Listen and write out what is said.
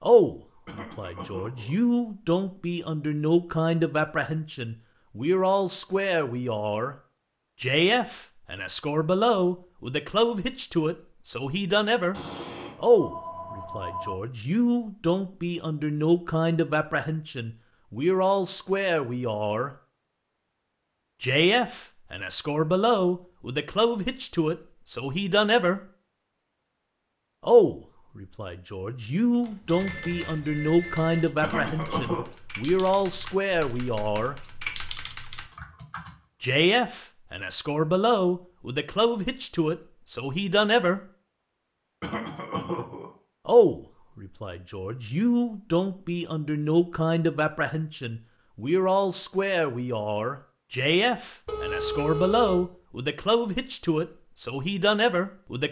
"Oh," replied George, "you don't be under no kind of apprehension. We're all square, we are. J.F. and a score below, with a clove hitched to it, so he done ever." "Oh," replied George, "you don't be under no kind of apprehension. We're all square, we are. J.F. and a score below, with a clove hitched to it, so he done ever." "Oh," replied George, "you don't be under no kind of apprehension. We're all square, we are. J.F. and a score below, with a clove hitched to it, so he done ever." "Oh," replied George, "you don't be under no kind of apprehension. We're all square, we are. J.F. and a score below, with a clove hitched to it, so he done ever.